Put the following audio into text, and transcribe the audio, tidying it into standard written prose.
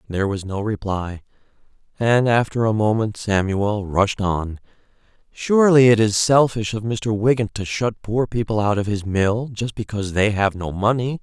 There was no reply, and after a moment Samuel rushed on. "Surely it is selfish of Mr. Wigant to shut poor people out of his mill just because they have no money.